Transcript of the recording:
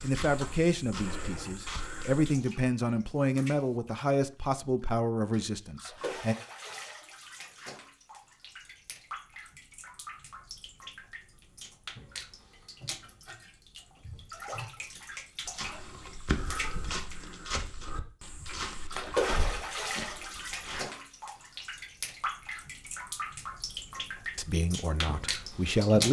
In the fabrication of these pieces, everything depends on employing a metal with the highest possible power of resistance. Being or not, we shall at least